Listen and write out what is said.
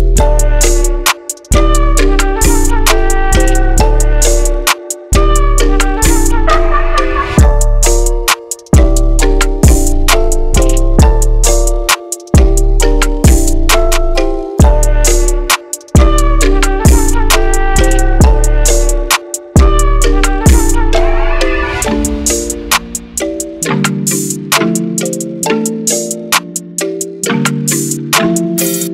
(no speech)